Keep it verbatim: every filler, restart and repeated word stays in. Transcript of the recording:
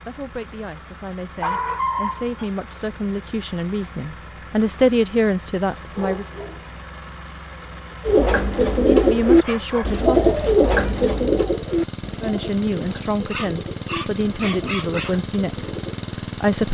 That will break the ice, as I may say, and save me much circumlocution and reasoning, and a steady adherence to that my... Re- the interview must be as short as possible, furnish a new and strong pretence for the intended evil of Wednesday next. I suppose